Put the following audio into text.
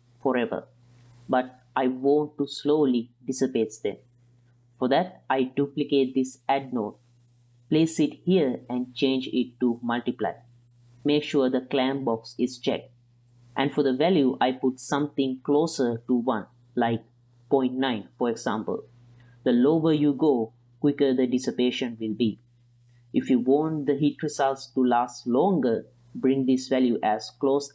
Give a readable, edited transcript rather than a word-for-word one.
forever, but I want to slowly dissipate them. For that, I duplicate this add node, place it here and change it to multiply. Make sure the clamp box is checked. And for the value, I put something closer to 1, like 0.9 for example. The lower you go, quicker the dissipation will be. If you want the heat results to last longer, bring this value as close